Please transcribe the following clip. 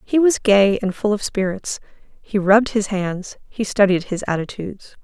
He was gay and full of spirits. He rubbed his hands. He studied his attitudes.